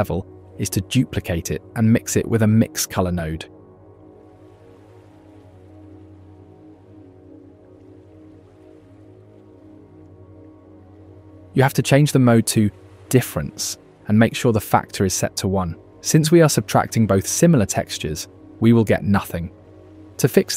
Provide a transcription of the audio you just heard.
level is to duplicate it and mix it with a mix color node. You have to change the mode to difference and make sure the factor is set to 1. Since we are subtracting both similar textures, we will get nothing. To fix